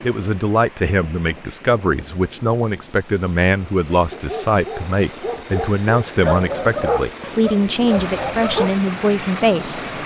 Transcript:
It was a delight to him to make discoveries which no one expected a man who had lost his sight to make, and to announce them unexpectedly. Fleeting change of expression in his voice and face.